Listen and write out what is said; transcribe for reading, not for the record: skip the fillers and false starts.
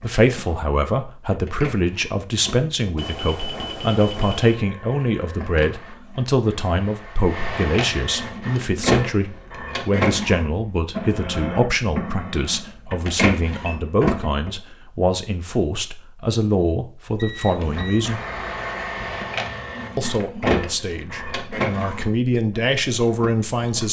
The faithful, however, had the privilege of dispensing with the cup and of partaking only of the bread until the time of Pope Gelasius in the 5th century, when this general but hitherto optional practice of receiving under both kinds was enforced as a law for the following reason. Also on the stage, when our comedian dashes over and finds his